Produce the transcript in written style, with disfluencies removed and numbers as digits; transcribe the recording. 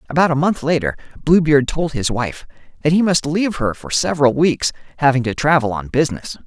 About a month later, Bluebeard told his wife that he must leave her for several weeks, having to travel on business.